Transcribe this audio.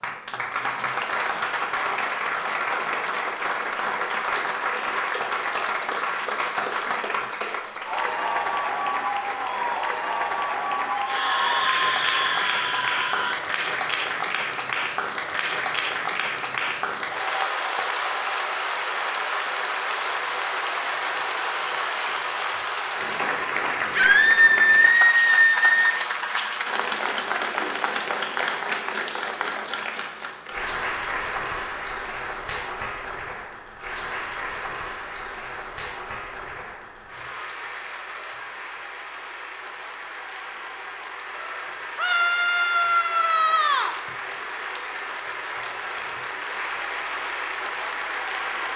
(no speech)